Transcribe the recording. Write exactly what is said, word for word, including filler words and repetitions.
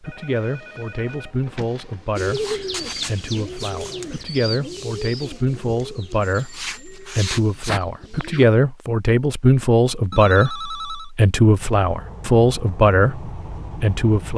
Put together four tablespoonfuls of butter and two of flour. Put together four tablespoonfuls of butter and two of flour. Put together four tablespoonfuls of butter and two of flour. Fuls of butter and two of flour.